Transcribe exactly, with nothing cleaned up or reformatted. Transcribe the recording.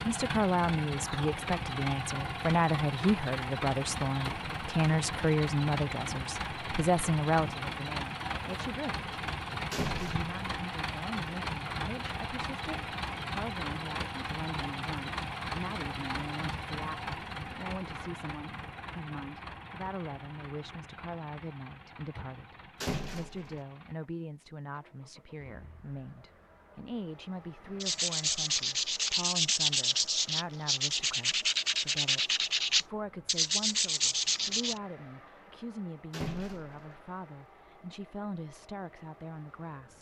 Mister Carlyle mused what he expected the answer, for neither had he heard of the brothers Thorne, tanners, curriers, and leather dressers, possessing a relative of the name. What's your drift? Did you not understand the Lincoln College? I persisted. Telegram had asked me to London and run, and that evening when I went to Seattle, and I went to see someone. Never mind. About eleven, they wished Mister Carlyle good night and departed. Mister Dill, in obedience to a nod from his superior, remained. In age, he might be three or four and twenty, tall and slender, an out-and-out aristocrat. Forget it. Before I could say one syllable, she flew out at me, accusing me of being the murderer of her father, and she fell into hysterics out there on the grass.